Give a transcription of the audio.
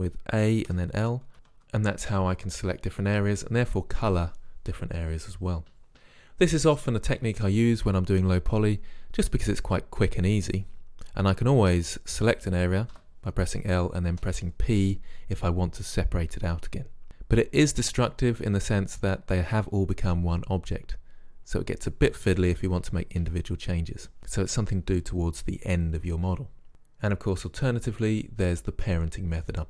with A and then L, and that's how I can select different areas and therefore color different areas as well. This is often a technique I use when I'm doing low poly, just because it's quite quick and easy, and I can always select an area by pressing L and then pressing P if I want to separate it out again. But it is destructive in the sense that they have all become one object, so it gets a bit fiddly if you want to make individual changes. So it's something to do towards the end of your model. And of course, alternatively, there's the parenting method up